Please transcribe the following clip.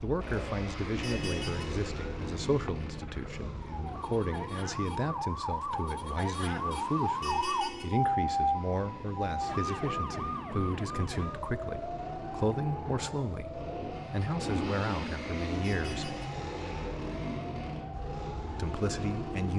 The worker finds division of labor existing as a social institution, and according as he adapts himself to it wisely or foolishly, it increases more or less his efficiency. Food is consumed quickly, clothing more slowly, and houses wear out after many years. Simplicity and